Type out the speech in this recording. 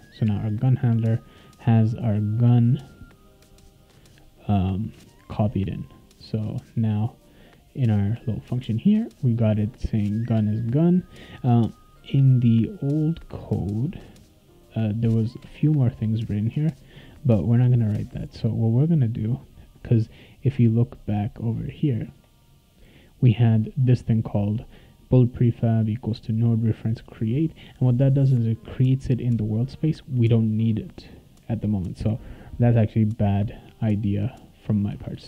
So now our gun handler has our gun copied in. So now in our little function here, we got it saying gun is gun. In the old code, there was a few more things written here, but we're not going to write that. So what we're going to do, because if you look back over here, we had this thing called bullet prefab equals to node reference create, and what that does is it creates it in the world space. We don't need it at the moment, so that's actually a bad idea from my part.